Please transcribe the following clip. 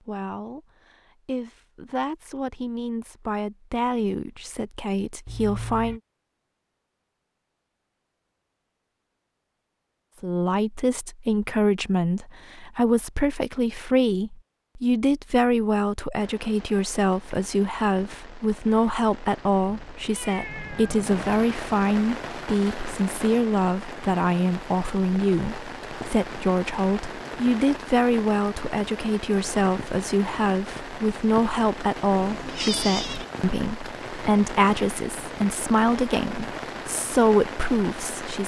Well, if that's what he means by a deluge, said Kate, he'll find slightest encouragement. I was perfectly free. You did very well to educate yourself as you have, with no help at all, she said. It is a very fine, deep, sincere love that I am offering you, said George Holt. You did very well to educate yourself as you have, with no help at all, she said, and addresses, and smiled again. So it proves, she